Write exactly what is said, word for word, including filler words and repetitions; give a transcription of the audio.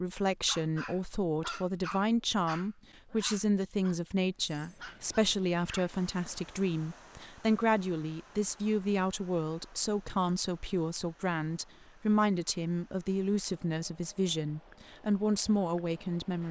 reflection, or thought for the divine charm which is in the things of nature, especially after a fantastic dream, then gradually this view of the outer world, so calm, so pure, so grand, reminded him of the illusiveness of his vision, and once more awakened memory.